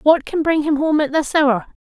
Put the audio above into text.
What can bring him home at this hour?